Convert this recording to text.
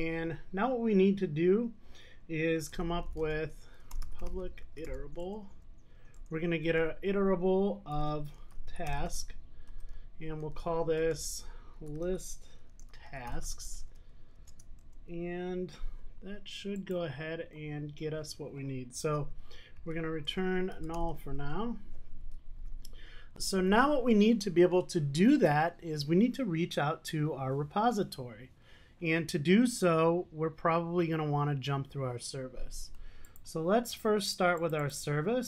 And now what we need to do is come up with public iterable. We're going to get an iterable of task, and we'll call this list tasks, and that should go ahead and get us what we need. So we're going to return null for now. So now what we need to be able to do that is we need to reach out to our repository. And to do so, we're probably going to want to jump through our service. So let's first start with our service.